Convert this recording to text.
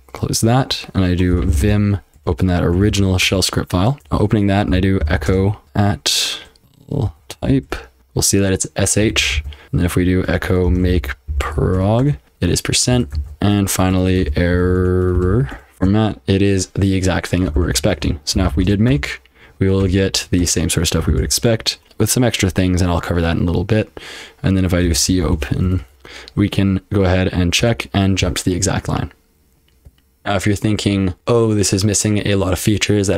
close that, and I do vim, open that original shell script file. Opening that, and I do echo at type. We'll see that it's sh. And then if we do echo make prog, it is %. And finally, error format, it is the exact thing that we're expecting. So now if we did make, we will get the same sort of stuff we would expect with some extra things, and I'll cover that in a little bit. And then if I do copen, we can go ahead and check and jump to the exact line. Now, if you're thinking, oh, this is missing a lot of features that